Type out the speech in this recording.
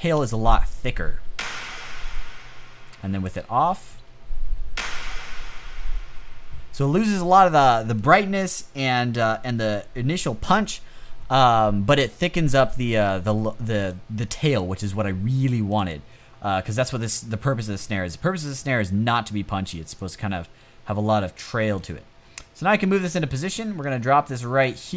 hail is a lot thicker. And then with it off, so it loses a lot of the brightness and the initial punch, but it thickens up the tail, which is what I really wanted, because that's what the purpose of the snare is. The purpose of the snare is not to be punchy. It's supposed to kind of have a lot of trail to it. So now I can move this into position. We're going to drop this right